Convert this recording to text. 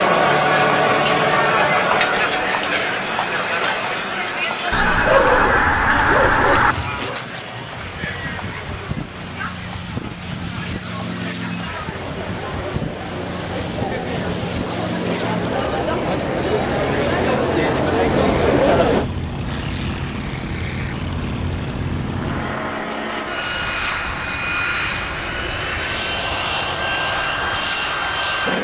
(no speech)